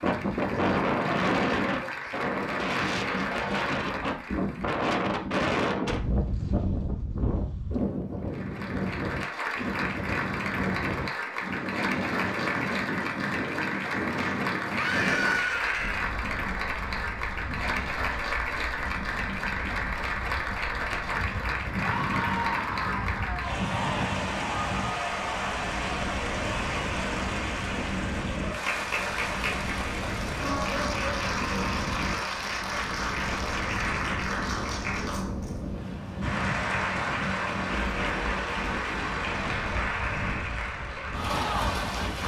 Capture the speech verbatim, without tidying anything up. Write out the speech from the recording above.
(no speech)